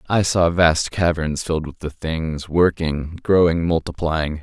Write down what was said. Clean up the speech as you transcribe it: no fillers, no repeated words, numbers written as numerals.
I saw vast caverns filled with the things, working, growing, multiplying.